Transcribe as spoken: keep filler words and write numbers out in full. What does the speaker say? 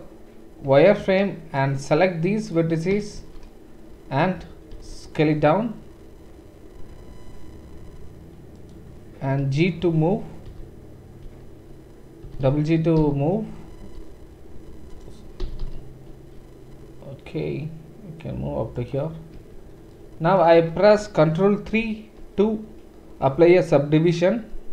wireframe and select these vertices and scale it down, and G to move, double G to move. Okay, you can move up to here. Now I press Control three to apply a subdivision.